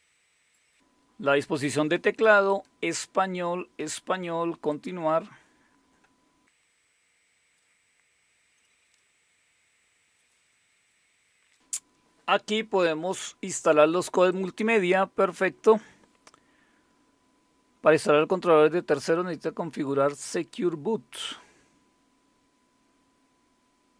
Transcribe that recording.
La disposición de teclado, español, español, continuar. Aquí podemos instalar los codecs multimedia, perfecto. Para instalar el controlador de tercero necesita configurar Secure Boot.